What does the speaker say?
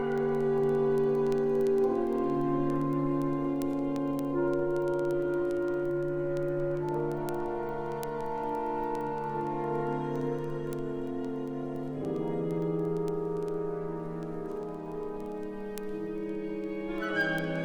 (no speech)